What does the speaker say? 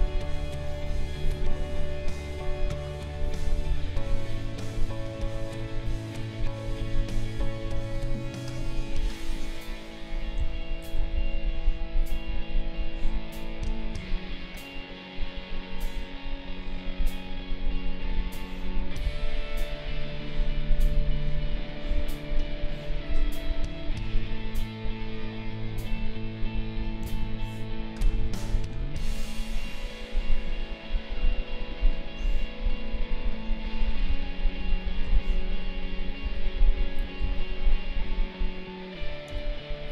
(no speech)